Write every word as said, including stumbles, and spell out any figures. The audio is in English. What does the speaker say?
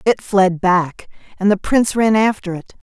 It fled back, and the prince ran after it.